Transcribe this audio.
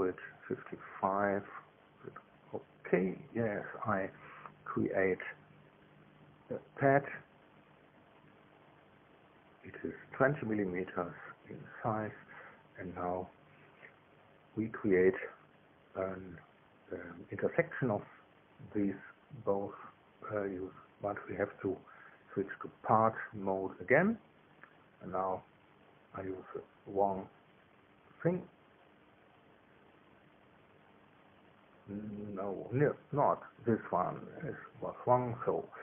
with 55. Okay, yes, I create a pad. It is 20 millimeters in size, and now we create an intersection of these both values, but we have to switch to part mode again, and now I use the wrong thing. No, not this one. It was wrong, so